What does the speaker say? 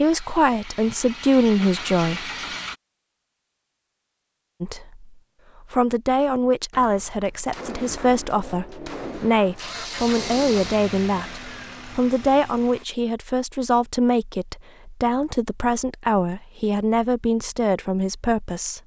He was quiet and subdued in his joy. From the day on which Alice had accepted his first offer, nay, from an earlier day than that, from the day on which he had first resolved to make it, down to the present hour, he had never been stirred from his purpose.